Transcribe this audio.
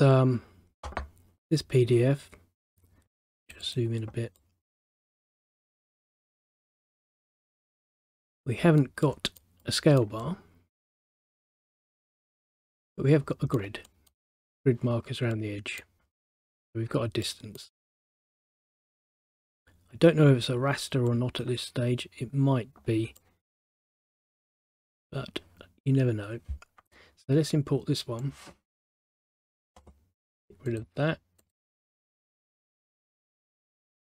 this PDF. Just zoom in a bit. We haven't got a scale bar, but we have got a grid markers around the edge. We've got a distance. I don't know if it's a raster or not at this stage. It might be, but you never know. So let's import this one. Get rid of that.